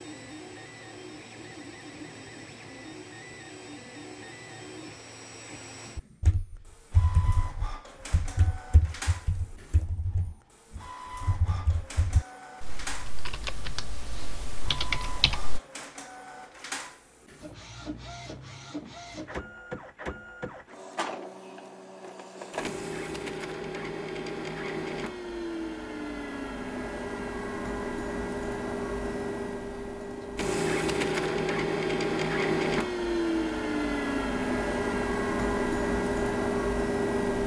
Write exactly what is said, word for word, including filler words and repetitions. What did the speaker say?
(no speech)